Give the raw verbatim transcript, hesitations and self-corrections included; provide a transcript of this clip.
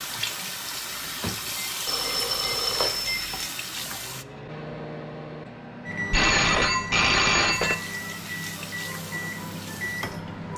(no speech)